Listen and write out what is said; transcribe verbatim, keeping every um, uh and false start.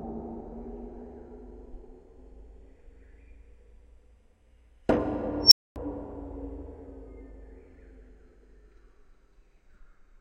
(no speech)